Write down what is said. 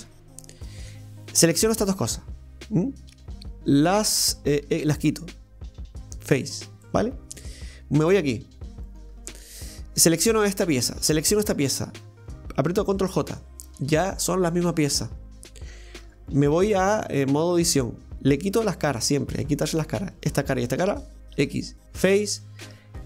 Selecciono estas dos cosas. Las quito. Face, ¿vale? Me voy aquí. Selecciono esta pieza. Aprieto Control J. Ya son las mismas piezas. Me voy a modo edición. Le quito las caras siempre. Hay que quitarse las caras. Esta cara y esta cara. X. Face.